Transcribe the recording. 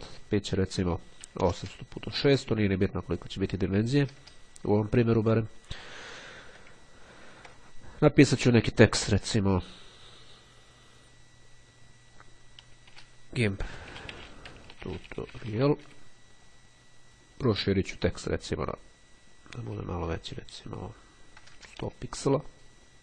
bit će recimo 800 puta 600, nije ni bitno koliko će biti dimenzije, u ovom primjeru barem. Napisat ću neki tekst, recimo GIMP tutorial, proširit ću tekst recimo da bude malo veći, recimo 100 piksela.